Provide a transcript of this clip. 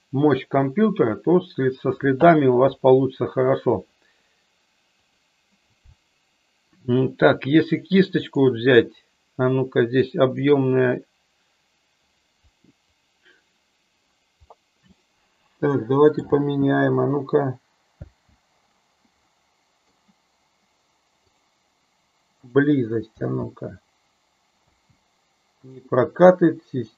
мощь компьютера, то со следами у вас получится хорошо. Так, если кисточку вот взять, а ну-ка, здесь объемная. Так, давайте поменяем, а ну-ка. Близость, а ну-ка. Не прокатывает система.